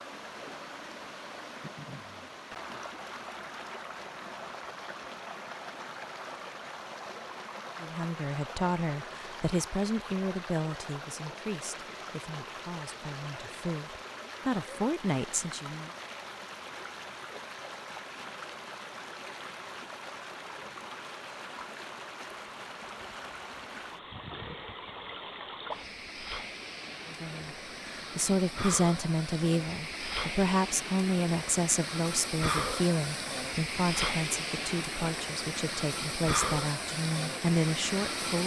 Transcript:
Hunger had taught her that his present irritability was increased, if not caused by want of food. Not a fortnight since you knew. A sort of presentiment of evil, or perhaps only an excess of low-spirited feeling in consequence of the 2 departures which had taken place that afternoon, and in a short, full